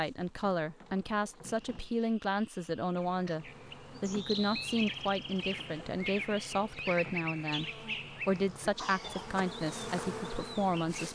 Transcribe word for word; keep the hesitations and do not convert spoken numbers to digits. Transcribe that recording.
light and colour, and cast such appealing glances at Onawandah that he could not seem quite indifferent, and gave her a soft word now and then, or did such acts of kindness as he could perform unsuspected.